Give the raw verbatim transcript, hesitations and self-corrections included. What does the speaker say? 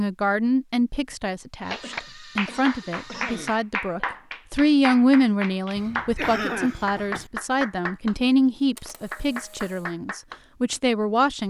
A garden and pigsties attached. In front of it, beside the brook, three young women were kneeling, with buckets and platters beside them containing heaps of pigs' chitterlings, which they were washing